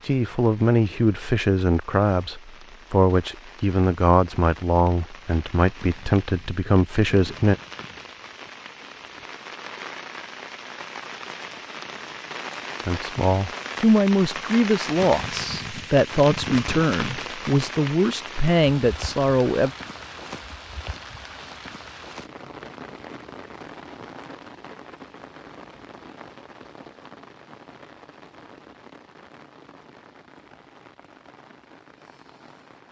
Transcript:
sea full of many-hued fishes and crabs, for which even the gods might long, and might be tempted to become fishes in it. And small. To my most grievous loss, that thought's return was the worst pang that sorrow ever.